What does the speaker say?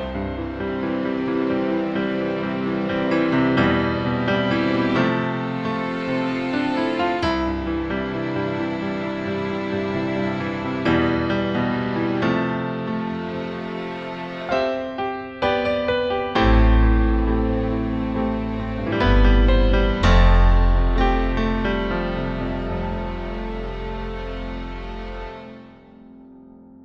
(no speech)